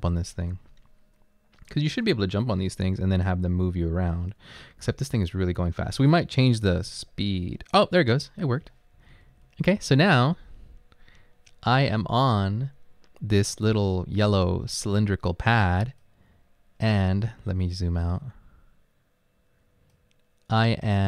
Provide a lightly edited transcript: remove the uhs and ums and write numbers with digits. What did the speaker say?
on this thing. Because you should be able to jump on these things and then have them move you around. Except this thing is really going fast. We might change the speed. Oh, there it goes. It worked. Okay, so now I am on this little yellow cylindrical pad. And let me zoom out. I am